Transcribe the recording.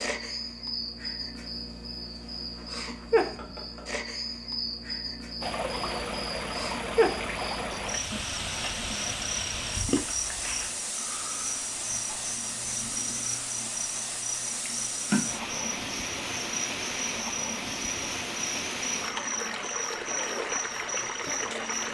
(no speech)